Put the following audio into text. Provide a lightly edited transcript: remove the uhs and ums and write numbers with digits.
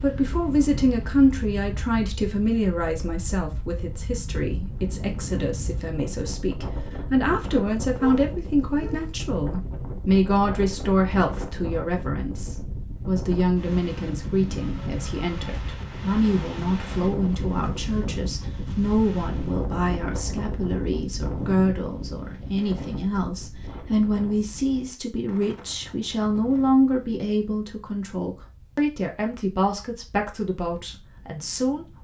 But before visiting a country, I tried to familiarize myself with its history, its exodus, if I may so speak, and afterwards I found everything quite natural. "May God restore health to your reverence," was the young Dominican's greeting as he entered. "Money will not flow into our churches, no one will buy our scapularies or girdles or anything else, and when we cease to be rich, we shall no longer be able to control." Carried their empty baskets back to the boat, and soon